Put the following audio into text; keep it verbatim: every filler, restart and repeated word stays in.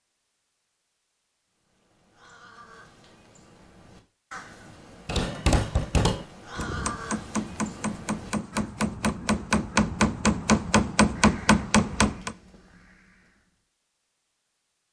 (no speech)